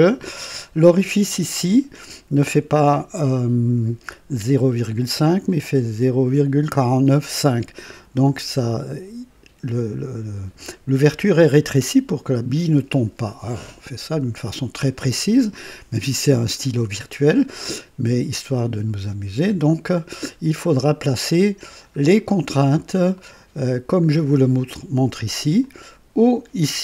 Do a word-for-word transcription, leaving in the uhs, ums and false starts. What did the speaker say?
L'orifice ici ne fait pas euh, zéro virgule cinq, mais fait zéro virgule quarante-neuf cinq. Donc ça, l'ouverture est rétrécie pour que la bille ne tombe pas. Alors, on fait ça d'une façon très précise, même si c'est un stylo virtuel, mais histoire de nous amuser. Donc il faudra placer les contraintes, euh, comme je vous le montre, montre ici, ou ici.